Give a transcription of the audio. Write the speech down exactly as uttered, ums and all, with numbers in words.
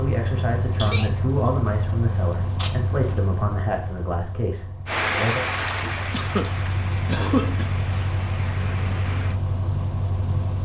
We exercised a charm that drew all the mice from the cellar and placed them upon the hats in the glass case.